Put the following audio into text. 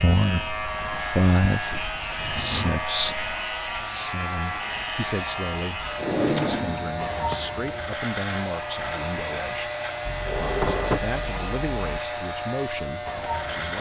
4, 5, 6, 7, he said slowly, running his finger in those straight up and down marks on the window edge. That of the living race to which motion, which is